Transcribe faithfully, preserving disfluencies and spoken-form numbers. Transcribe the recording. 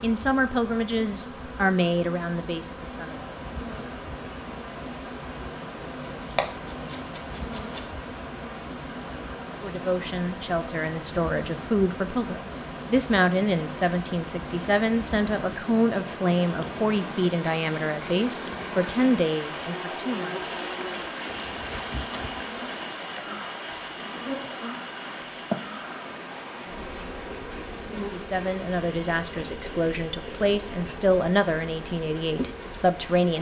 In summer, pilgrimages are made around the base of the summit. For devotion, shelter, and the storage of food for pilgrims. This mountain, in seventeen sixty-seven, sent up a cone of flame of forty feet in diameter at base for ten days and for two months. Another disastrous explosion took place, and still another in eighteen eighty-eight. Subterranean